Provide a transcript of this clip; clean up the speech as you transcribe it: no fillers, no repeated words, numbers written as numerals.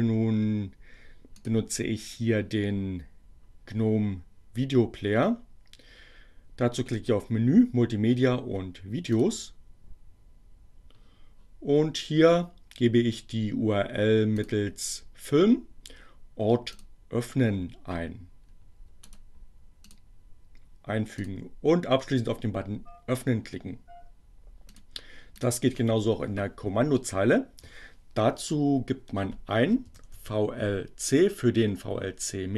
Nun benutze ich hier den GNOME Video Player. Dazu klicke ich auf Menü, Multimedia und Videos. Und hier gebe ich die URL mittels Film, Ort öffnen ein. Einfügen und abschließend auf den Button Öffnen klicken. Das geht genauso auch in der Kommandozeile. Dazu gibt man ein VLC für den VLC